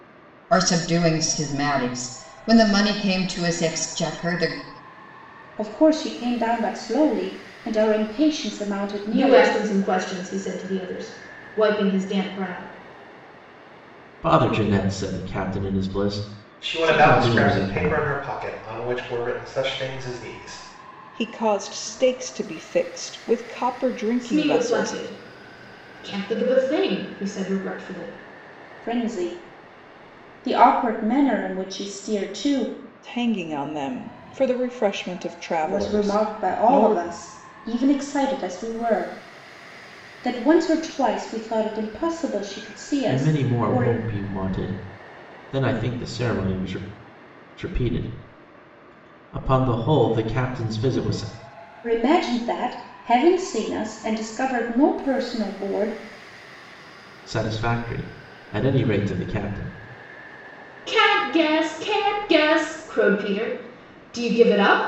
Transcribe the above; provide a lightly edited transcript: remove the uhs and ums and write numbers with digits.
or subduing schismatics. When the money came to his exchequer, Of course he came down but slowly, and our impatience amounted near... You asked him some questions, he said to the others, wiping his damp brow. Father Jeanette, said the captain in his bliss. She went about with scraps of paper in her pocket, on which were written such things as these. He caused stakes to be fixed, with copper drinking vessels. Can't think of a thing, he said regretfully. Frenzy. The awkward manner in which he steered too, hanging on them, for the refreshment of travelers, was remarked by all of us, even excited as we were. That once or twice we thought it impossible she could see us. And many more won't be wanted. Then I think the ceremony was repeated. Upon the whole, the captain's visit was... Imagine that, having seen us and discovered no person on board... Satisfactory, at any rate to the captain. Can't guess, crowed Peter. Do you give it up?